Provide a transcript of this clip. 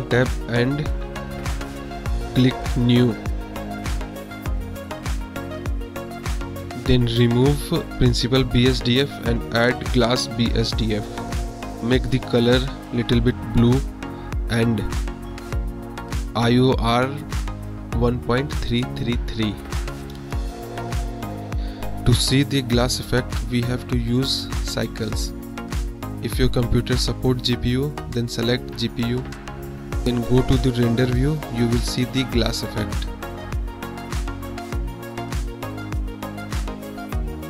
tap and click new. Then remove principal BSDF and add glass BSDF. Make the color little bit blue and IOR 1.333. To see the glass effect, we have to use cycles. If your computer supports GPU, then select GPU. Then go to the render view, you will see the glass effect.